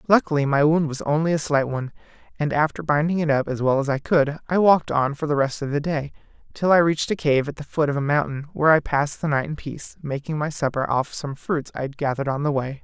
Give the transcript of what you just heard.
Luckily, my wound was only a slight one, and after binding it up as well as I could, I walked on for the rest of the day, till I reached a cave at the foot of a mountain, where I passed the night in peace, making my supper off some fruits I had gathered on the way.